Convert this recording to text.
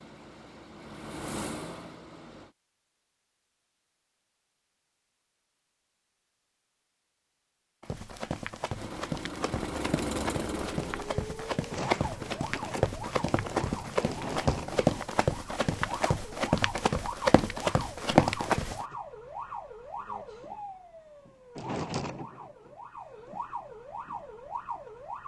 (no speech)